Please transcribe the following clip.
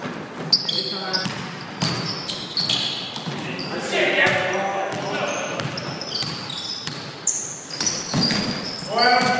(no speech)